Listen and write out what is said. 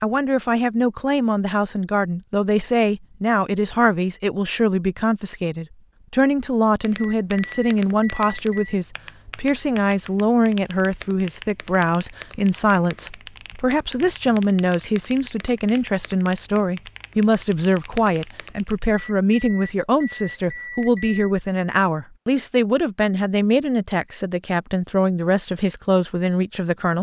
I wonder if I have no claim on the house and garden, though they say, now it is Harvey's, it will surely be confiscated." Turning to Lawton, who had been sitting in one posture with his piercing eyes lowering at her through his thick brows, in silence, "Perhaps this gentleman knows. He seems to take an interest in my story. You must observe quiet, and prepare for a meeting with your own sister, who will be here within an hour." "At least they would have been had they made an attack," said the captain, throwing the rest of his clothes within reach of the colonel.